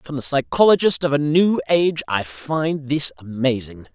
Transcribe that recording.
From the psychologist of a new age, I find this amazing.